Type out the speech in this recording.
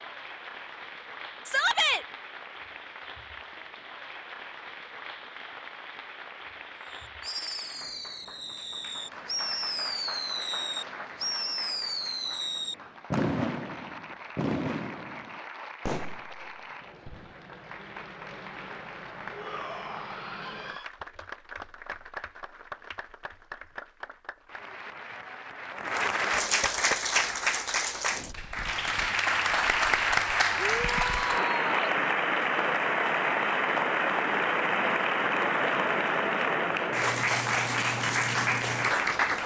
Stop it!